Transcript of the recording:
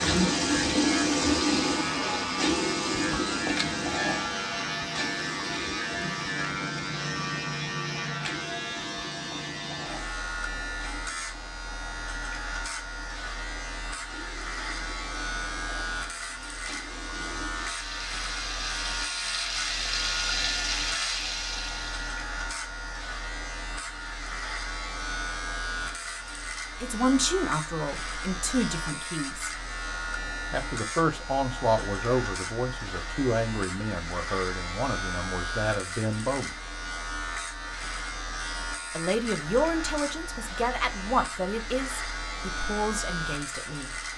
It's one tune after all, in two different keys. After the first onslaught was over, the voices of two angry men were heard, and one of them was that of Ben Bowman. A lady of your intelligence must gather at once that it is. He paused and gazed at me.